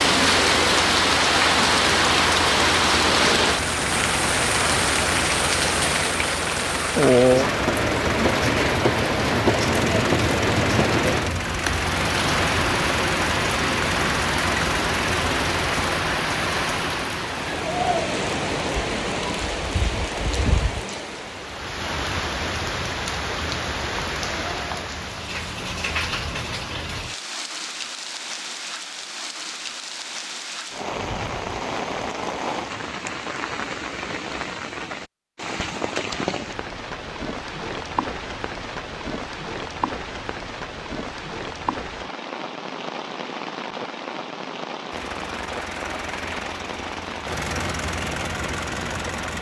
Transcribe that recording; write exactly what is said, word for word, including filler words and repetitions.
Oh.